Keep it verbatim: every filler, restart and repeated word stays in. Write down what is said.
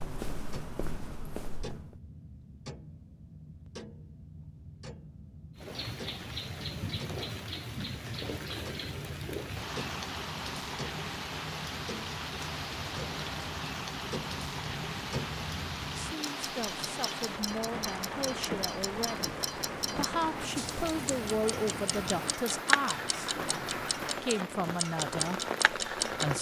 Suffered more than her share already. Perhaps she pulled the wool over the doctor's eyes, came from another, and